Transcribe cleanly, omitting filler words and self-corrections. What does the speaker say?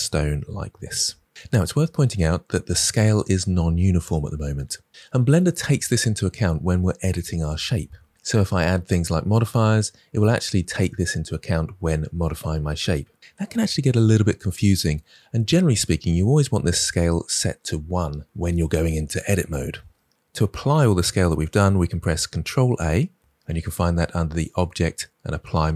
stone like this. Now, it's worth pointing out that the scale is non-uniform at the moment, and Blender takes this into account when we're editing our shape. So if I add things like modifiers, it will actually take this into account when modifying my shape. That can actually get a little bit confusing, and generally speaking, you always want this scale set to 1 when you're going into edit mode. To apply all the scale that we've done, we can press Ctrl A, and you can find that under the Object and Apply